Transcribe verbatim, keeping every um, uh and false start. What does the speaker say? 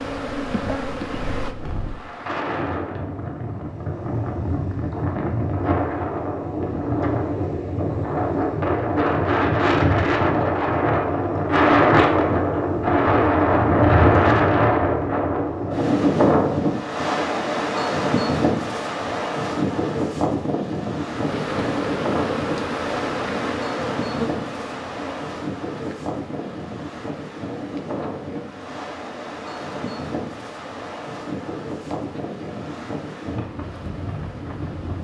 (no speech)